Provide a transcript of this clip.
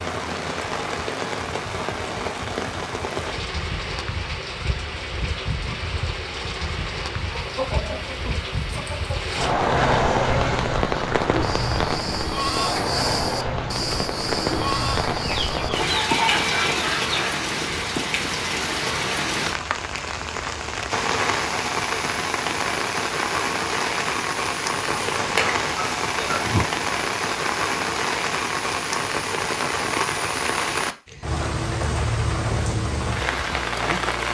(no speech)